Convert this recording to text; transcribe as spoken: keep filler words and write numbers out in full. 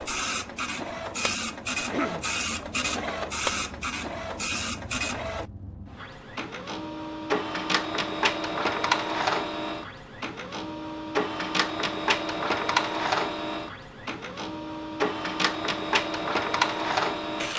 (no speech)